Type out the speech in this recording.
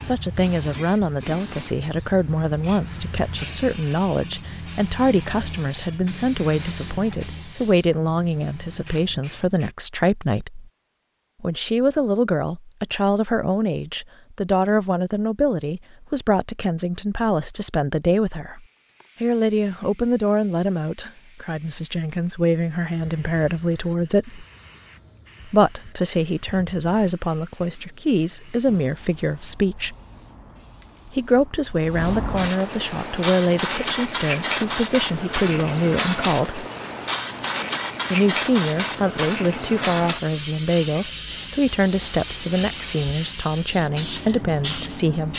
Such a thing as a run on the delicacy had occurred more than once to Ketch's certain knowledge, and tardy customers had been sent away disappointed, to wait in longing anticipations for the next tripe night. When she was a little girl, a child of her own age, the daughter of one of the nobility, was brought to Kensington Palace to spend the day with her. "Here, Lydia, open the door and let him out," cried Mrs. Jenkins, waving her hand imperatively towards it. But to say he turned his eyes upon the cloister keys is a mere figure of speech. He groped his way round the corner of the shop to where lay the kitchen stairs, whose position he pretty well knew, and called. The new senior, Huntley, lived too far off for his lumbago, so he turned his steps to the next senior's, Tom Channing, and demanded to see him.